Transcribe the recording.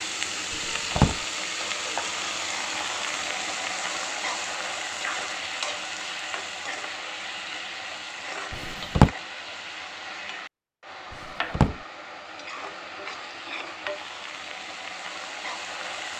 (no speech)